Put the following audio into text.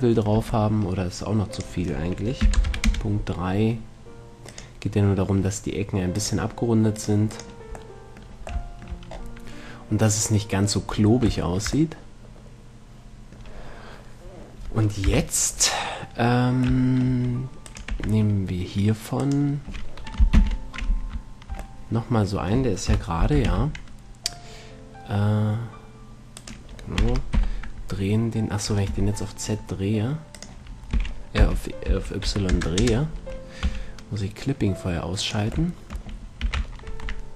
drauf haben, oder ist auch noch zu viel eigentlich. Punkt 3 geht ja nur darum, dass die Ecken ein bisschen abgerundet sind und dass es nicht ganz so klobig aussieht. Und jetzt nehmen wir hiervon nochmal so einen, der ist ja gerade, ja. Genau. Drehen den, achso, wenn ich den jetzt auf Z drehe, auf Y drehe, muss ich Clipping vorher ausschalten.